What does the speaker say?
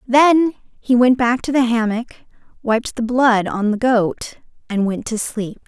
Then he went back to the hammock, wiped the blood on the goat, and went to sleep.